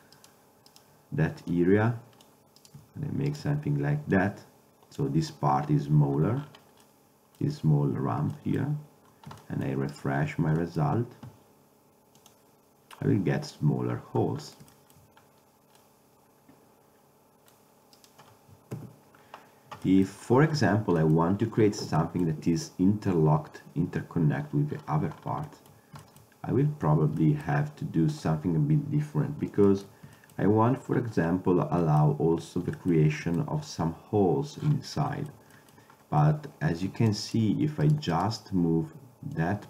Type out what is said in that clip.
that area, and I make something like that. So this part is smaller, this small ramp here, and I refresh my result. I will get smaller holes. If, for example, I want to create something that is interconnect with the other part, I will probably have to do something a bit different, because I want, for example, allow also the creation of some holes inside. But as you can see, if I just move that